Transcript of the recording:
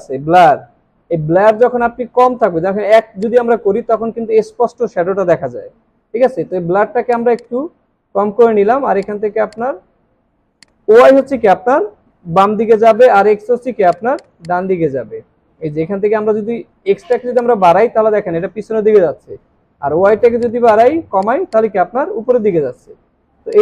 এই ব্লার যখন আপনি কম থাকবে, দেখেন 1 যদি আমরা করি তখন কিন্তু স্পষ্ট শ্যাডোটা দেখা যায়, ঠিক আছে। তো এই ব্লারটাকে আমরা একটু কম করে নিলাম, আর এখান থেকে আপনার ওয়াই হচ্ছে কি আপনার বাম দিকে যাবে, আর এক্স হচ্ছে কি আপনার ডান দিকে যাবে। এই যে এখান থেকে আমরা যদি এক্সটাকে যদি আমরা বাড়াই তাহলে দেখেন এটা পিছনের দিকে যাচ্ছে, আর ওয়াইটাকে যদি বাড়াই কমাই তাহলে কি আপনার উপরের দিকে যাচ্ছে।